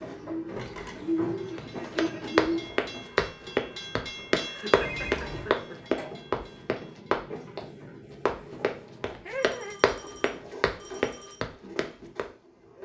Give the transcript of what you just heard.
(no speech)